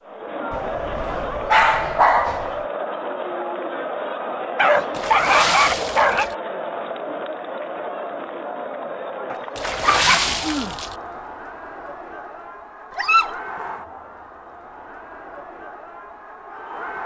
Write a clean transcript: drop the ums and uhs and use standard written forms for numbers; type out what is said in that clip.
(no speech)